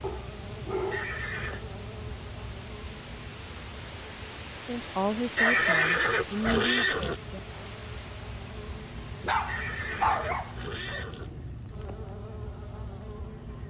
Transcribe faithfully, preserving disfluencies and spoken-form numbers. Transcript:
Spent all her spare time stimulating her brain.